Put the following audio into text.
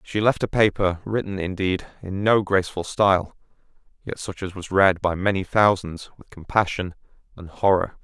She left a paper, written indeed in no graceful style, yet such as was read by many thousands with compassion and horror.